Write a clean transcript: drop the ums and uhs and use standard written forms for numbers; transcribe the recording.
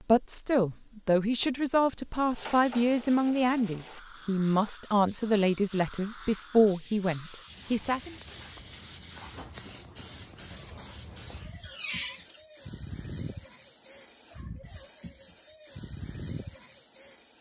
But still, though he should resolve to pass 5 years among the Andes, he must answer the lady's letters before he went. He sat